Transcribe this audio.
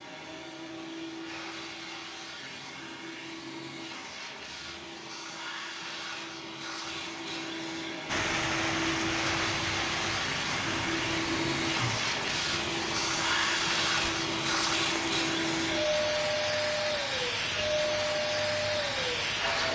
(no speech)